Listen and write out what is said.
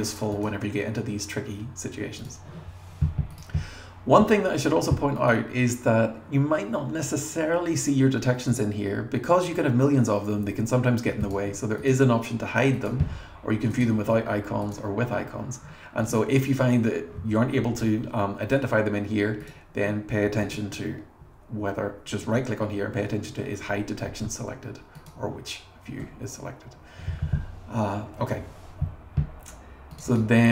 is full whenever you get into these tricky situations. One thing that I should also point out is that you might not necessarily see your detections in here. Because you can have millions of them, they can sometimes get in the way. So there is an option to hide them, or you can view them without icons or with icons. And so if you find that you aren't able to identify them in here, then pay attention to whether, just right click on here and pay attention to is hide detection selected or which view is selected. Okay, so then